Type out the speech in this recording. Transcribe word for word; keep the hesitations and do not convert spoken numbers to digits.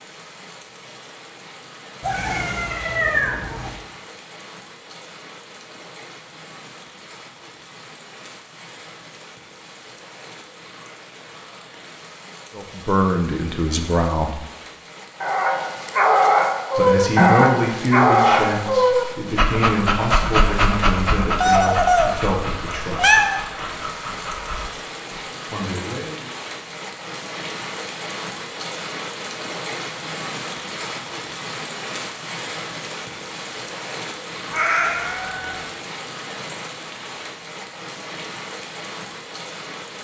Burned into his brow. But as he normally feared these shafts, it became impossible for him to invent a tale he felt he could trust. On their way,